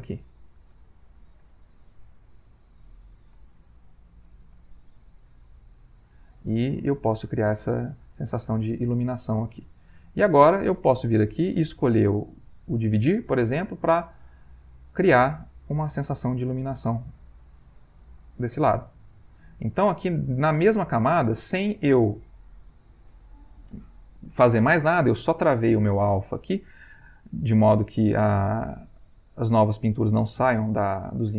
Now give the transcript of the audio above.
aqui. E eu posso criar essa sensação de iluminação aqui. E agora eu posso vir aqui e escolher o dividir, por exemplo, para criar uma sensação de iluminação desse lado. Então aqui na mesma camada, sem eu fazer mais nada, eu só travei o meu alfa aqui, de modo que as novas pinturas não saiam dos limites.